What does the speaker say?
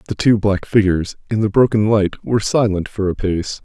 The two black figures in the broken light were silent for a pace.